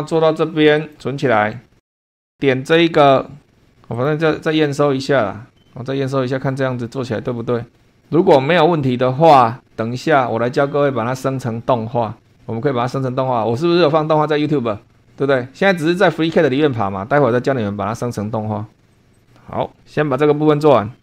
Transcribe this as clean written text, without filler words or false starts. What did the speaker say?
做到这边存起来，点这一个，我反正再验收一下啦，我再验收一下，看这样子做起来对不对？如果没有问题的话，等一下我来教各位把它生成动画。我们可以把它生成动画，我是不是有放动画在 YouTube， 对不对？现在只是在 FreeCAD 里面爬嘛，待会儿再教你们把它生成动画。好，先把这个部分做完。